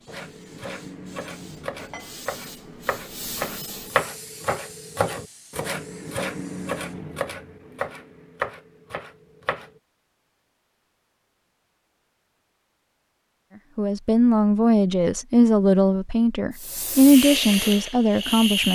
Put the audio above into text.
Who has been long voyages, is a little of a painter, in addition to his other accomplishments.